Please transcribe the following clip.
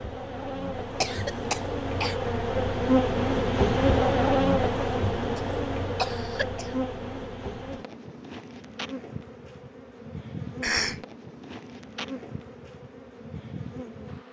(no speech)